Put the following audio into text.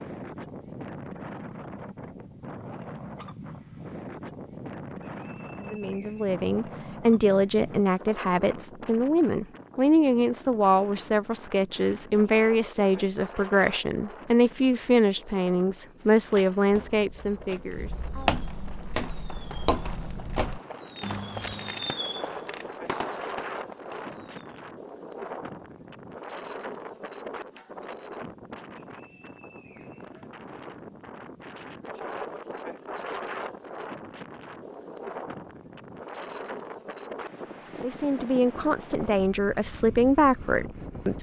Of the means of living, and diligent and active habits in the women. Leaning against the wall were several sketches in various stages of progression, and a few finished paintings, mostly of landscapes and figures. They seemed to be in constant danger of slipping backward.